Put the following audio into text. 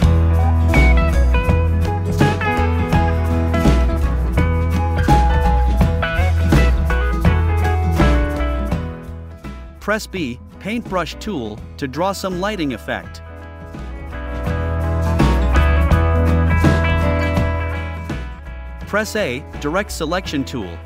Press B, paintbrush tool, to draw some lighting effect. Press A, direct selection tool,